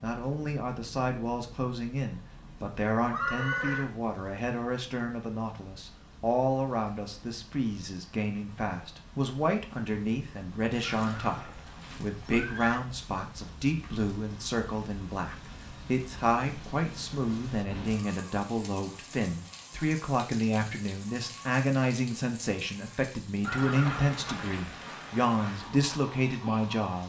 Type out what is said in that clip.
Not only are the side walls closing in, but there aren't 10 feet of water ahead or astern of the Nautilus. All around us this breeze is gaining fast. It was white underneath and reddish on top, with big round spots of deep blue encircled in black. Its hide quite smooth and ending in a double-lobed fin. 3 o'clock in the afternoon, this agonizing sensation affected me to an intense degree. Yawns dislocated my jaws,